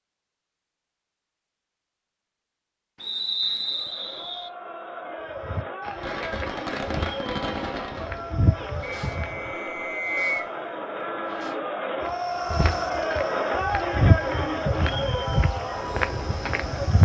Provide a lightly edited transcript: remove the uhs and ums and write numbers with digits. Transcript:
(no speech)